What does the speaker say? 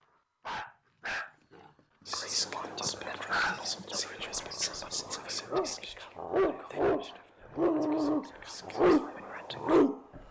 (no speech)